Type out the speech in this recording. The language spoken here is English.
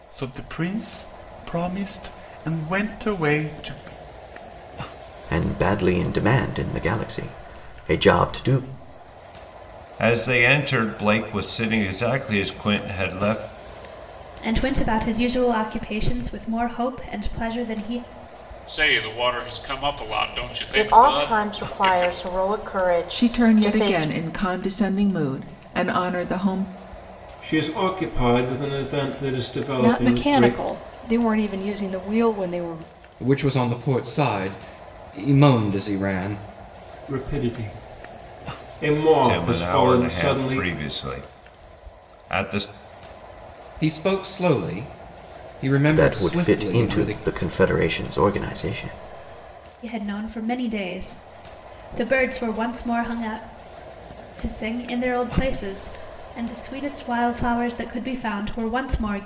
So the prince promised and went away to... And badly in demand in the galaxy. A job to do. As they entered, Blake was sitting exactly as Quint had left, and went about his usual occupations with more hope and pleasure than he... Say, the water has come up a lot, don't you think? It oftentimes requires heroic courage. She turned yet again in condescending mood and honored the home. She is occupied with an event that is developing... Not mechanical. They weren't even using the wheel when they were... Which was on the port side. He moaned as he ran. Rapidity. A moth has fallen suddenly. Previously. At this... He spoke slowly. He remembered that would fit into the Confederation's organization. He had known for many days. The birds were once more hung out to sing in their old places, and the sweetest wildflowers that could be found were once more